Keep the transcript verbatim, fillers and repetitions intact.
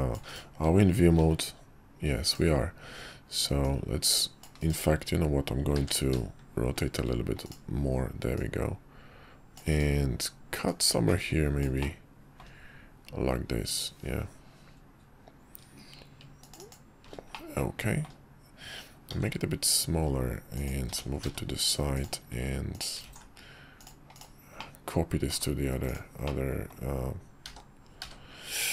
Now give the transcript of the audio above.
Uh, are we in view mode? Yes, we are. So let's, in fact, you know what, I'm going to rotate a little bit more. There we go. And cut somewhere here, maybe like this. Yeah. Okay. Make it a bit smaller and move it to the side and copy this to the other other uh,